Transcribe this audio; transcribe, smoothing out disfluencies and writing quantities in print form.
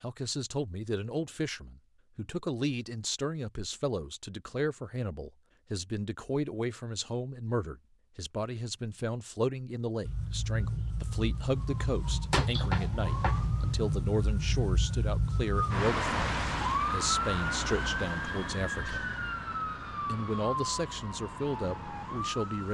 Alcestis has told me that an old fisherman, who took a lead in stirring up his fellows to declare for Hannibal, has been decoyed away from his home and murdered. His body has been found floating in the lake, strangled. The fleet hugged the coast, anchoring at night, until the northern shores stood out clear and well-defined as Spain stretched down towards Africa. And when all the sections are filled up, we shall be ready